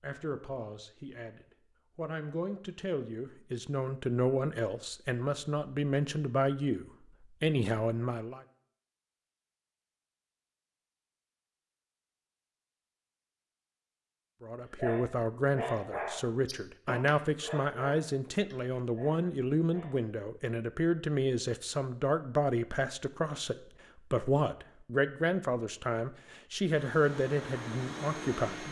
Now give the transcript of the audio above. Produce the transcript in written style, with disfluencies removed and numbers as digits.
After a pause, he added, "What I'm going to tell you is known to no one else and must not be mentioned by you. Anyhow, in my life." Brought up here with our grandfather, Sir Richard. I now fixed my eyes intently on the one illumined window, and it appeared to me as if some dark body passed across it. But what? Great-grandfather's time, she had heard that it had been occupied.